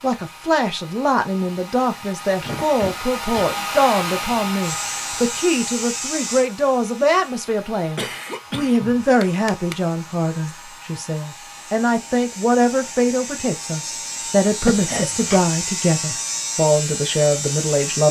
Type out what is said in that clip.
Like a flash of lightning in the darkness, their full purport dawned upon me. The key to the 3 great doors of the atmosphere plane. "We have been very happy, John Carter," she said, "and I think whatever fate overtakes us, that it permits us to die together." Fall into the share of the middle-aged lover.